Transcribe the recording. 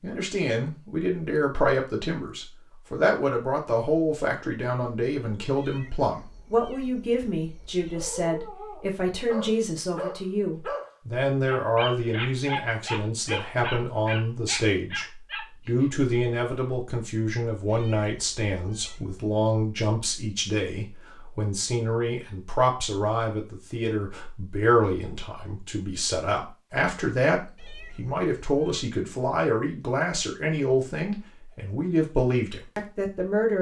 You understand, we didn't dare pry up the timbers, for that would have brought the whole factory down on Dave and killed him plumb. What will you give me, Judas said, if I turn Jesus over to you? Then there are the amusing accidents that happen on the stage, due to the inevitable confusion of one-night stands with long jumps each day, when scenery and props arrive at the theater barely in time to be set up. After that, he might have told us he could fly or eat glass or any old thing, and we'd have believed him. That the murder